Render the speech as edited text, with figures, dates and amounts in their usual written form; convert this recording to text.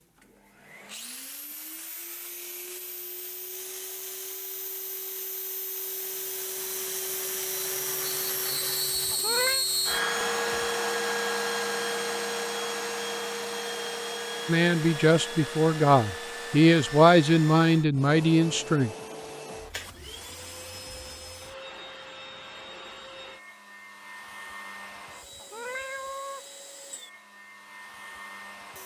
Man be just before God. He is wise in mind and mighty in strength.